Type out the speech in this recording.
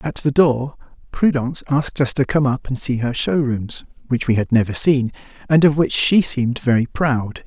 At the door, Prudence asked us to come up and see her showrooms, which we had never seen, and of which she seemed very proud.